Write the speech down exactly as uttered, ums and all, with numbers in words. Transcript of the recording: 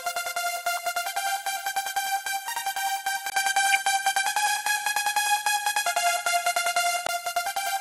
(no speech)